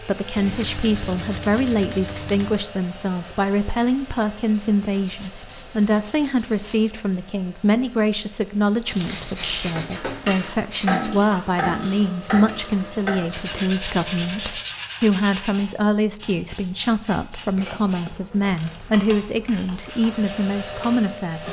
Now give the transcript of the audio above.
but the Kentish people had very lately distinguished themselves by repelling Perkin's invasion, and as they had received from the king many gracious acknowledgments for this service, their affections were by that means much conciliated to his government, who had from his earliest youth been shut up from the commerce of men, and who was ignorant even of the most common affairs of